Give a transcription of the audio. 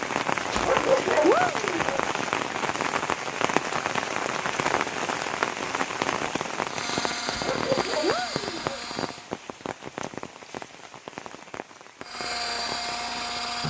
(no speech)